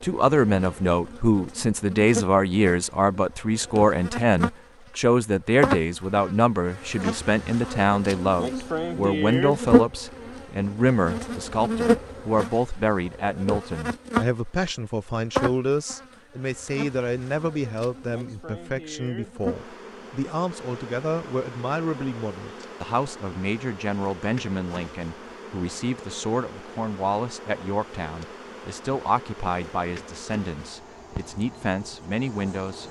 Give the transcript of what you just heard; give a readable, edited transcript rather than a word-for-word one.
2 other men of note who, since the days of our years are but 70, chose that their days without number should be spent in the town they loved, were Wendell Phillips and Rimmer, the sculptor, who are both buried at Milton. I have a passion for fine shoulders, and may say that I never beheld them in perfection before. The arms altogether were admirably modelled. The house of Major General Benjamin Lincoln, who received the sword of Cornwallis at Yorktown, is still occupied by his descendants. Its neat fence, many windows,